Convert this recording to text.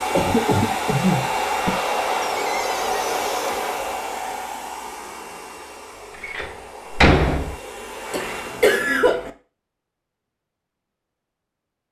(no speech)